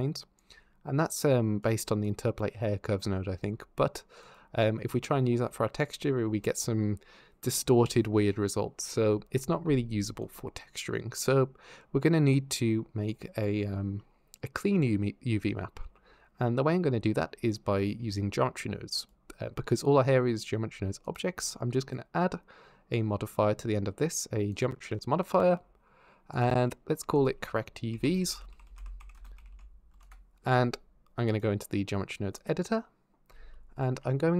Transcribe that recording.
and that's based on the interpolate hair curves node, I think. But if we try and use that for our texture, we get some distorted, weird results. So it's not really usable for texturing. So we're going to need to make a clean UV map. And the way I'm going to do that is by using geometry nodes. Because all our hair is geometry nodes objects, I'm just going to add a modifier to the end of this, a geometry nodes modifier, and let's call it correct UVs. And I'm going to go into the geometry nodes editor, and I'm going